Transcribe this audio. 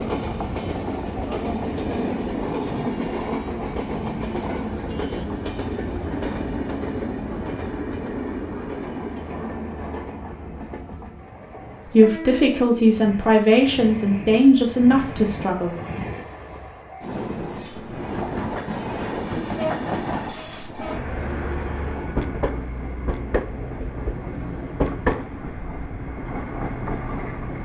You've difficulties and privations and dangers enough to struggle.